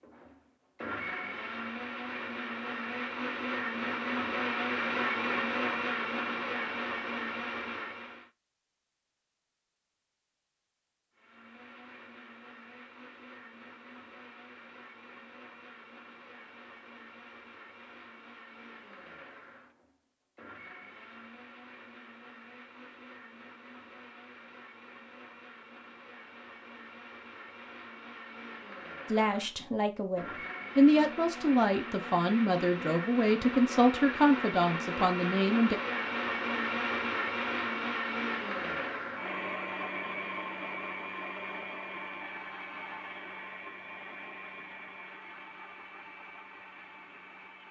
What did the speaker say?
Lashed like a whip. In the utmost delight, the fond mother drove away to consult her confidants upon the name and